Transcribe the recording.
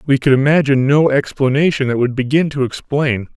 We could imagine no explanation that would begin to explain